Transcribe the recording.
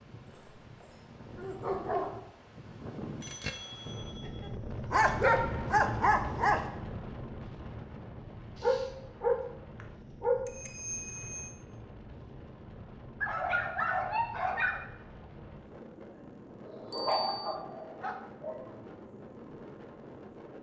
(no speech)